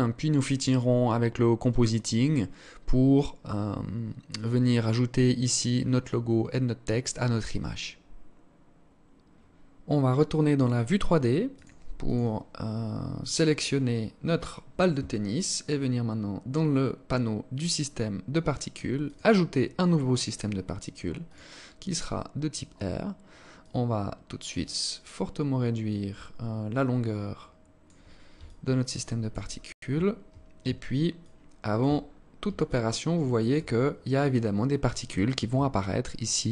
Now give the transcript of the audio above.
Puis nous finirons avec le compositing pour venir ajouter ici notre logo et notre texte à notre image. On va retourner dans la vue 3D pour sélectionner notre balle de tennis et venir maintenant dans le panneau du système de particules, ajouter un nouveau système de particules qui sera de type R. On va tout de suite fortement réduire la longueur de notre système de particules. Et puis, avant toute opération, vous voyez qu'il y a évidemment des particules qui vont apparaître ici